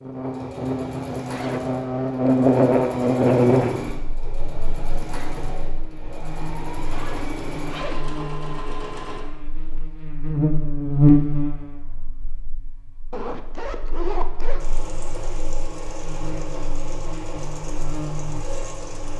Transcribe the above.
(no speech)